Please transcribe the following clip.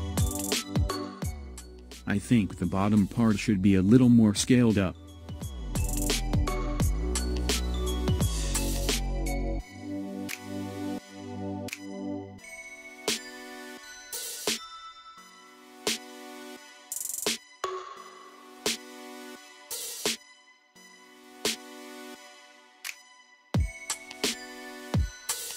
I think the bottom part should be a little more scaled up.